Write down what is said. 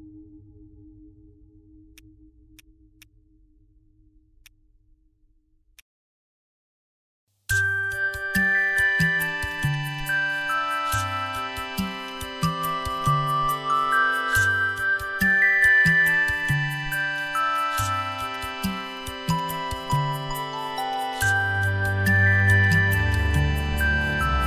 (no speech)